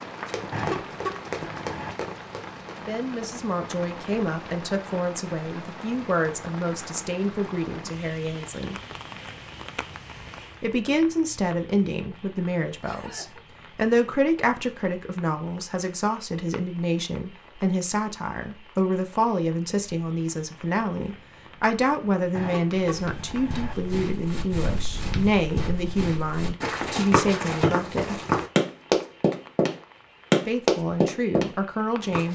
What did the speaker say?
Then Mrs. Mountjoy came up and took Florence away, with a few words of most disdainful greeting to Harry Annesley. It begins instead of ending with the marriage bells; and though critic after critic of novels has exhausted his indignation and his satire over the folly of insisting on these as a finale, I doubt whether the mandé is not too deeply rooted in the English, nay, in the human mind, to be safely neglected. Faithful and true are Colonel James